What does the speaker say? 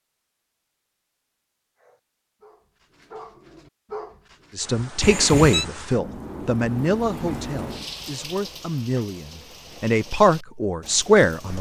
System takes away the filth. The Manila Hotel is worth $1 million, and a park or square on the